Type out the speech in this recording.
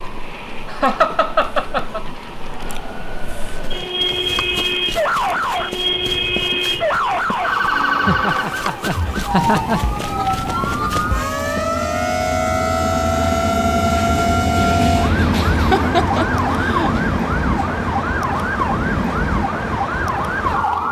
(no speech)